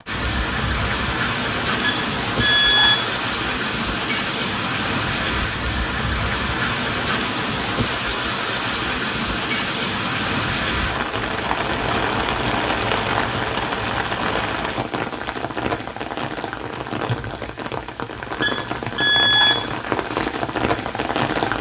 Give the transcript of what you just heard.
(no speech)